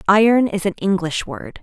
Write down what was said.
Iron is an English word.